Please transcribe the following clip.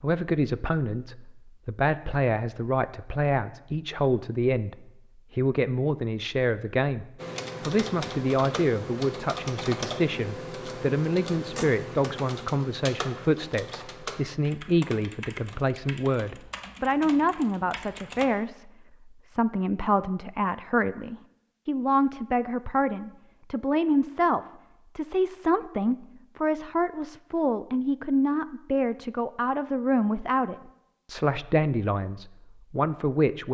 However good his opponent, the bad player has the right to play out each hole to the end. He will get more than his share of the game. For this must be the idea of the wood-touching superstition, that a malignant spirit dogs one's conversational footsteps, listening eagerly for the complacent word. But I know nothing about such affairs. Something impelled him to add hurriedly. He longed to beg her pardon, to blame himself, to say something, for his heart was full and he could not bear to go out of the room without it. /dandelions, one for which